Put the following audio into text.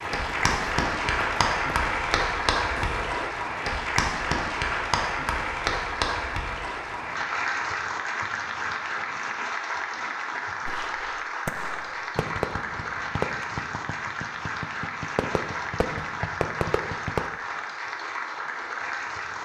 (no speech)